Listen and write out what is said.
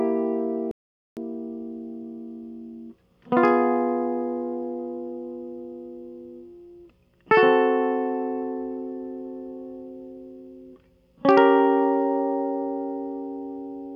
(no speech)